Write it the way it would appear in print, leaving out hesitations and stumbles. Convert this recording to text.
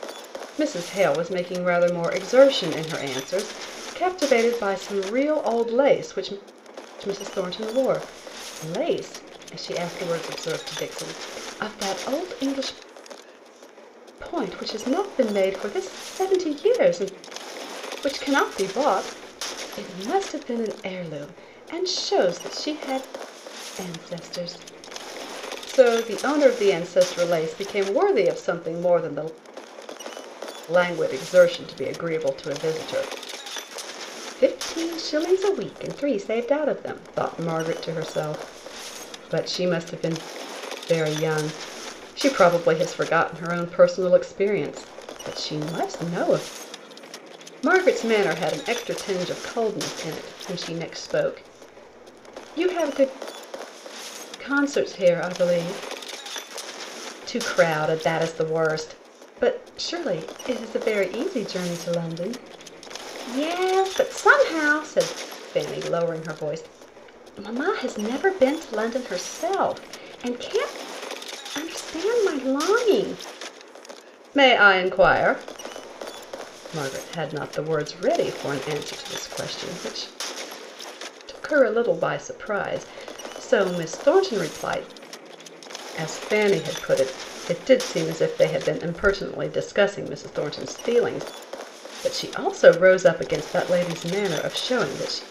Mrs. Hale was making rather more exertion in her answers, captivated by some real old lace which Mrs. Thornton wore. Lace, as she afterwards observed to Dixon, of that old English point which has not been made for this 70 years, and which cannot be bought. It must have been an heirloom, and shows that she had ancestors. So the owner of the ancestral lace became worthy of something more than the languid exertion to be agreeable to a visitor. 15 shillings a week, and 3 saved out of them, thought Margaret to herself. But she must have been very young. She probably has forgotten her own personal experience, but she must know of it. Margaret's manner had an extra tinge of coldness in it when she next spoke. "You have good concerts here, I believe." "Too crowded, that is the worst. But surely it is a very easy journey to London." "Yes, but somehow," said Fanny, lowering her voice, "Mamma has never been to London herself, and can't understand my longing." "May I inquire?" Margaret had not the words ready for an answer to this question, which took her a little by surprise, so Miss Thornton replied. As Fanny had put it, it did seem as if they had been impertinently discussing Mrs. Thornton's feelings, but she also rose up against that lady's manner of showing that